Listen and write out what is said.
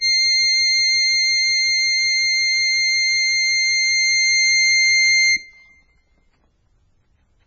(no speech)